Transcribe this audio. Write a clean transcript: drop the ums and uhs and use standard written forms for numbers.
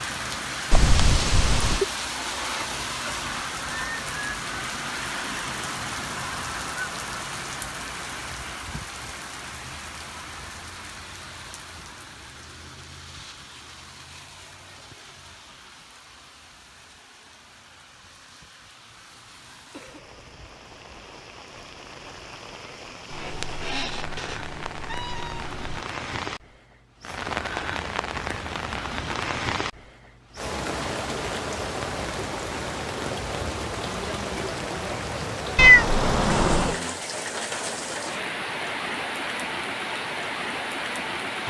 (no speech)